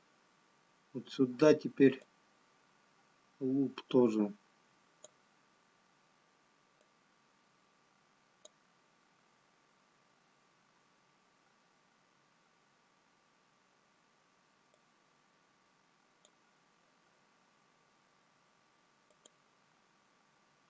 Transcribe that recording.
Вот сюда теперь луп тоже.